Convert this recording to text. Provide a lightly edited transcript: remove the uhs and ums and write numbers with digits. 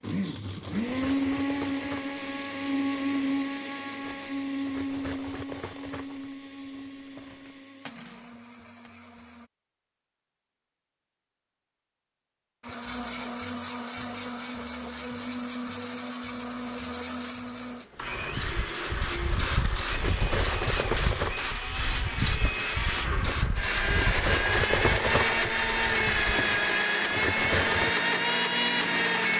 (no speech)